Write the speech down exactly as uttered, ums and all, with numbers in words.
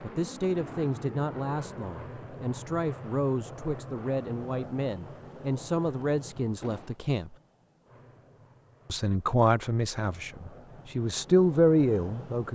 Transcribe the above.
But this state of things did not last long, and strife rose twixt the red and white men, and some of the redskins left the camp. And inquired for Miss Havisham. She was still very ill, though